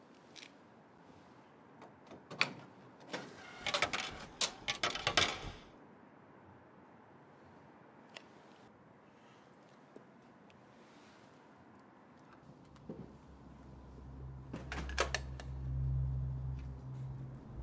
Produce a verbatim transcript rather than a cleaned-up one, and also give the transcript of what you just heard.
(no speech)